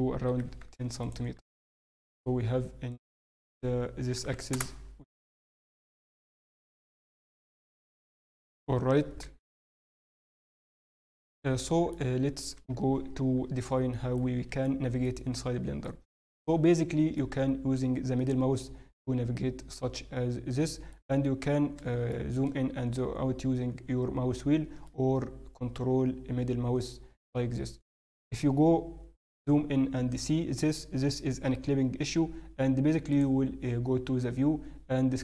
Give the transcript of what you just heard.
to around 10 centimeters. So we have in this axis. All right. So let's go to define how we can navigate inside Blender. So basically you can using the middle mouse to navigate such as this, and you can zoom in and zoom out using your mouse wheel or control a middle mouse like this. If you go zoom in and see this is an clipping issue, and basically you will go to the view and